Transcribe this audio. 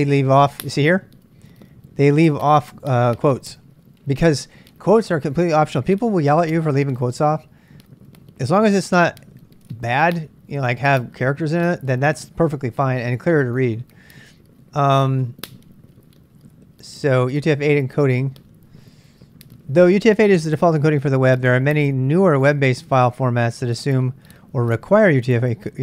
leave off, you see here? They leave off quotes because quotes are completely optional. People will yell at you for leaving quotes off. As long as it's not bad, you know, like have characters in it, then that's perfectly fine and clear to read. So UTF-8 encoding. Though UTF-8 is the default encoding for the web, there are many newer web-based file formats that assume or require UTF-8